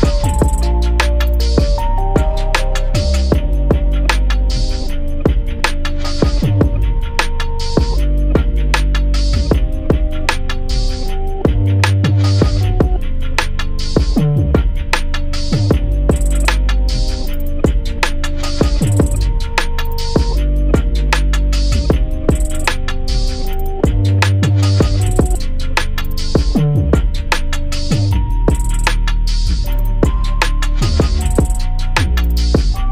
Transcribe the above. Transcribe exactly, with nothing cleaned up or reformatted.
(no speech)